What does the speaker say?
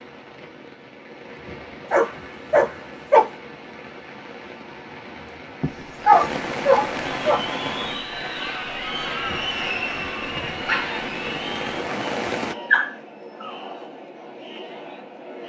(no speech)